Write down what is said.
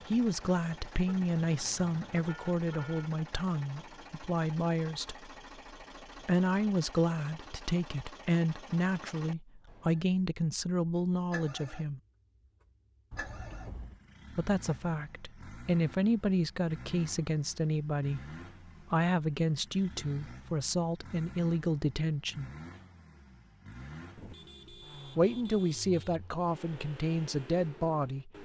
He was glad to pay me a nice sum every quarter to hold my tongue, replied Byers. And I was glad to take it, and, naturally, I gained a considerable knowledge of him. But that's a fact, and if anybody's got a case against anybody, I have against you two for assault and illegal detention. Wait until we see if that coffin contains a dead body,